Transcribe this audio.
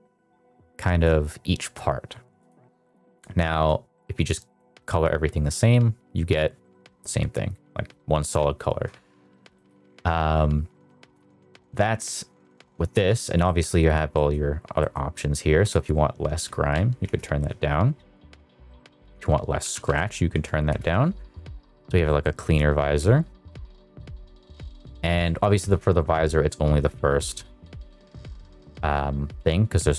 kind of each part. Now, if you just color everything the same, you get the same thing, like one solid color. That's with this, and obviously you have all your other options here. So if you want less grime, you can turn that down. If you want less scratch, you can turn that down. So you have like a cleaner visor. And obviously for the visor, it's only the first thing, because there's